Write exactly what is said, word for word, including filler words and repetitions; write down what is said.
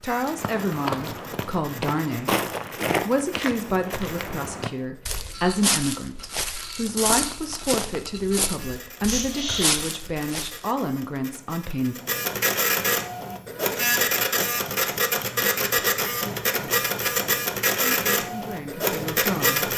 Charles Evrémonde, called Darnay, was accused by the public prosecutor as an emigrant, whose life was forfeit to the Republic under the decree which banished all emigrants on pain of death.